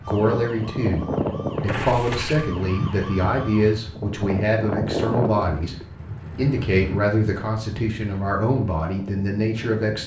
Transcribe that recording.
Corollary 2. It follows secondly that the ideas which we have of external bodies indicate rather the constitution of our own body than the nature of external